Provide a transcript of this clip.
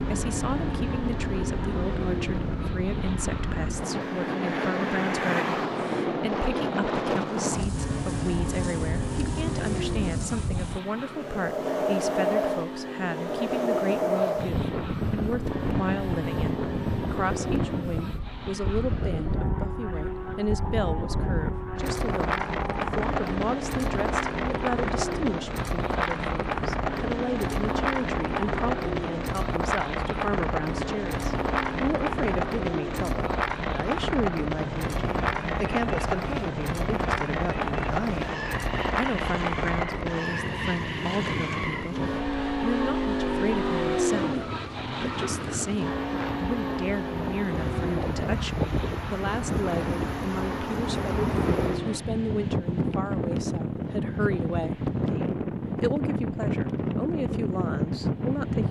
as he saw them keeping the trees of the old orchard free of insect pests working in Farmer Brown's garden, and picking up the countless seeds of weeds everywhere, he began to understand something of the wonderful part these feathered folks had in keeping the great world beautiful and worthwhile living in. Across each wing was a little band of buffy white, and his bill was curved just a little. A flock of modestly dressed, but rather distinguished looking feathered folks had alighted in a cherry tree and promptly began to help themselves to Farmer Brown's cherries. "I'm not afraid of giving me trouble, but I assure you, my dear Jane, the Campbells can probably be more interested about you than I am. I know Farmer Brown's boy is the friend of all the little people, and I'm not much afraid of him myself, but just the same, I wouldn't dare go near enough for him to touch me." The last laggard among Peter's feathered friends who spend the winter in the faraway south had hurried away. "It will give you pleasure. Only a few lawns will not take